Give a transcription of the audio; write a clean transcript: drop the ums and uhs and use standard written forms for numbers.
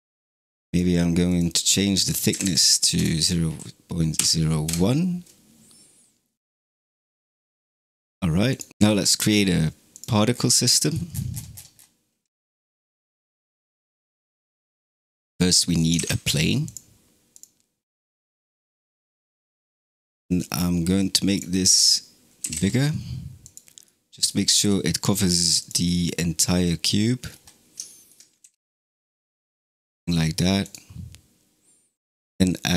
Maybe I'm going to change the thickness to 0.01. All right, now let's create a particle system. First, we need a plane. And I'm going to make this bigger. Just make sure it covers the entire cube. Like that. And